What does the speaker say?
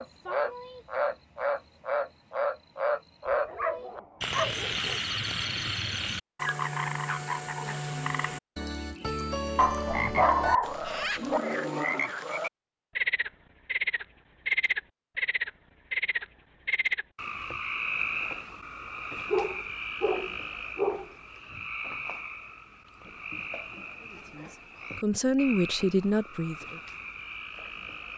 concerning which he did not breathe.